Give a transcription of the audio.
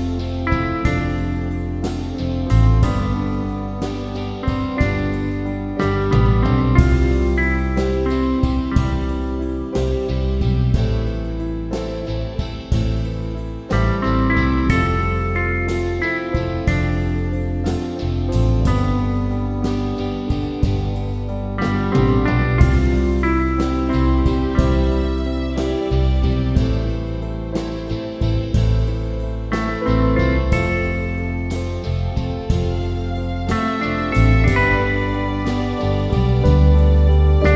(no speech)